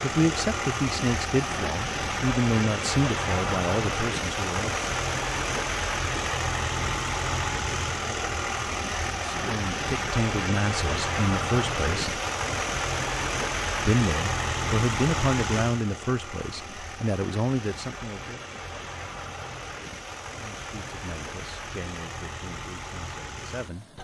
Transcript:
If we accept that these snakes did fall, even though not seen to fall by all the persons who were out, thick tangled masses in the first place, been there, or had been upon the ground in the first place, and that it was only that something like this. On the streets of Memphis, January 13, 1877,